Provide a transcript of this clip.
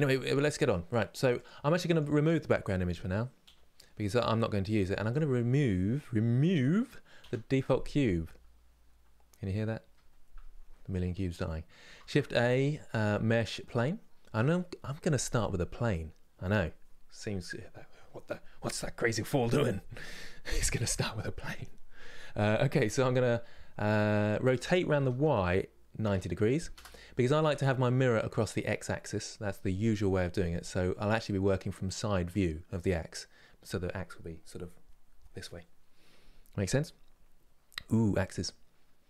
Anyway, let's get on. Right, so I'm actually going to remove the background image for now, because I'm not going to use it, and I'm going to remove the default cube. Can you hear that? A million cubes dying. Shift A, mesh plane. I'm going to start with a plane. I know. Seems what's that crazy fool doing? He's going to start with a plane. Okay, so I'm going to rotate around the Y 90 degrees, because I like to have my mirror across the X-axis. That's the usual way of doing it. So I'll actually be working from side view of the X. So the X will be sort of this way. Make sense? Ooh, axes.